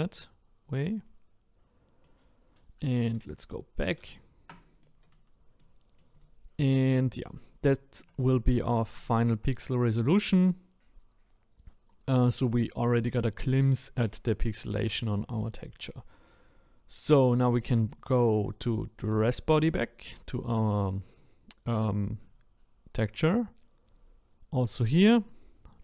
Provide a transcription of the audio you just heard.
that way. And let's go back. And yeah, that will be our final pixel resolution. So we already got a glimpse at the pixelation on our texture. So now we can go to dress body back to our texture. Also here,